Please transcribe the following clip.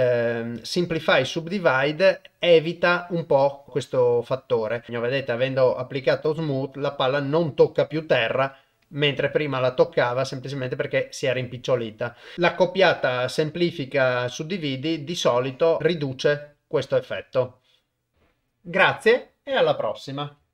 Simplify Subdivide evita un po' questo fattore. Vedete, avendo applicato Smooth, la palla non tocca più terra, mentre prima la toccava semplicemente perché si era impicciolita. L'accoppiata Semplifica Suddividi di solito riduce questo effetto. Grazie e alla prossima!